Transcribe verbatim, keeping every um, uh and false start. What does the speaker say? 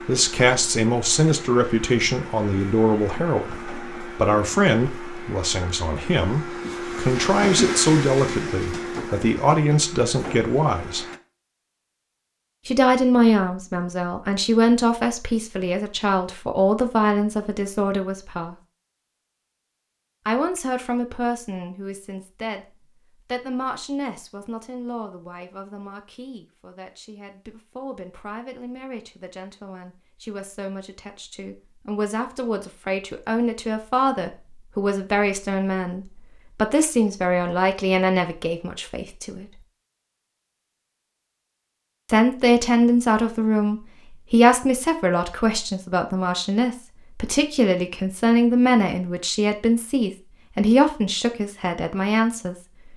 This casts a most sinister reputation on the adorable heroine, but our friend, blessings on him, contrives it so delicately that the audience doesn't get wise. She died in my arms, mademoiselle, and she went off as peacefully as a child, for all the violence of her disorder was past. I once heard from a person who is since dead that the Marchioness was not in law the wife of the Marquis, for that she had before been privately married to the gentleman she was so much attached to, and was afterwards afraid to own it to her father, who was a very stern man. But this seems very unlikely, and I never gave much faith to it. Sent the attendants out of the room, he asked me several odd questions about the Marchioness, particularly concerning the manner in which she had been seized, and he often shook his head at my answers,